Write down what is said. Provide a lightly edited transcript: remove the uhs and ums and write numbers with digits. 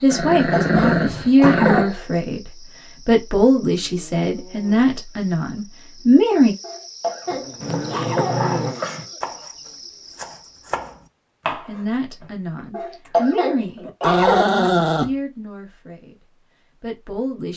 His wife was not afeard nor afraid, but boldly she said, and that anon, "Mary!" And that anon, "Mary!" Neither feared nor afraid, but boldly